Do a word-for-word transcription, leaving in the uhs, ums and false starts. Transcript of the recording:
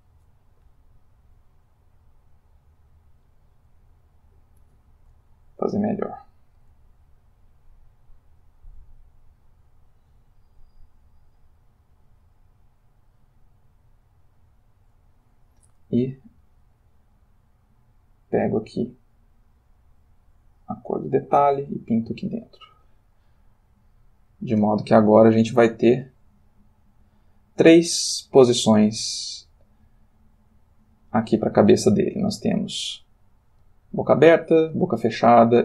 Fazer melhor. E pego aqui a cor do detalhe e pinto aqui dentro. De modo que agora a gente vai ter três posições aqui para a cabeça dele. Nós temos boca aberta, boca fechada